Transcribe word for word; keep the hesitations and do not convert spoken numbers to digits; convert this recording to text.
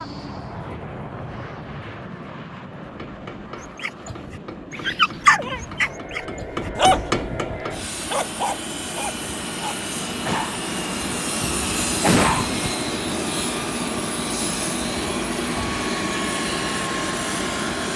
(no speech)